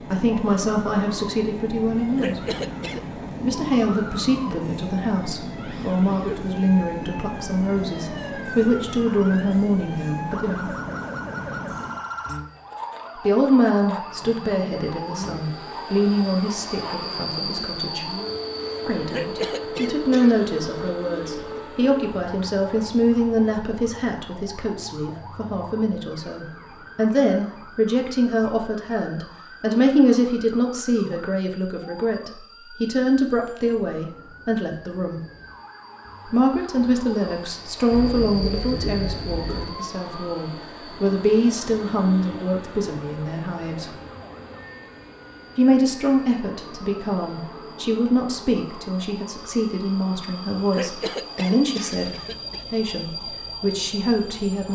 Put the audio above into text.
I think myself I have succeeded pretty well in that. Mr. Hale had preceded them into the house, while Margaret was lingering to pluck some roses with which to adorn her morning gown for dinner. The old man stood bareheaded in the sun, leaning on his stick at the front of his cottage. Pray don't. He took no notice of her words. He occupied himself in smoothing the nap of his hat with his coat sleeve for half a minute or so, and then, rejecting her offered hand, and making as if he did not see her grave look of regret, he turned abruptly away and left the room. Margaret and Mr. Lennox strolled along the little terraced walk under the south wall, where the bees still hummed and worked busily in their hives. She made a strong effort to be calm. She would not speak till she had succeeded in mastering her voice, and then she said, "Asia," which she hoped he had